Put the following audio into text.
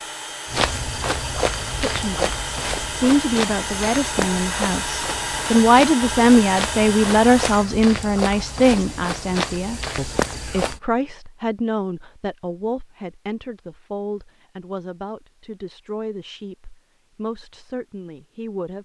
Kitchen bits seem to be about the reddest thing in the house. Then why did the Psammead say we'd let ourselves in for a nice thing? Asked Anthea. If Christ had known that a wolf had entered the fold and was about to destroy the sheep, most certainly he would have